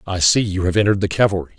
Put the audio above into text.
I see you have entered the cavalry.